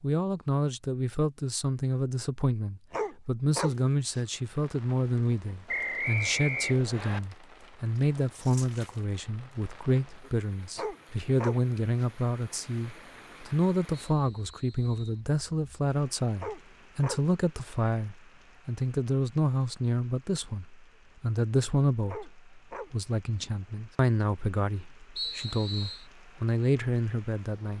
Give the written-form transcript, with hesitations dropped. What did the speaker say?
We all acknowledged that we felt this something of a disappointment, but Mrs. Gummidge said she felt it more than we did, and shed tears again, and made that former declaration with great bitterness, to hear the wind getting up out at sea, to know that the fog was creeping over the desolate flat outside, and to look at the fire, and think that there was no house near but this one, and that this one abode, was like enchantment. "Fine now, Peggoty," she told me, when I laid her in her bed that night.